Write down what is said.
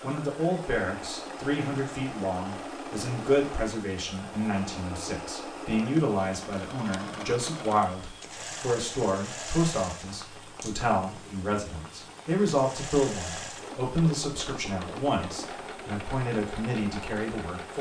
One of the old barracks, 300 feet long, was in good preservation in 1906, being utilized by the owner, Joseph Wilde, for a store, post office, hotel, and residence. They resolved to build one, opened the subscription out at once, and appointed a committee to carry the work forward.